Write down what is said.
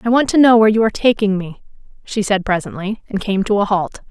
"I want to know where you are taking me," she said presently, and came to a halt.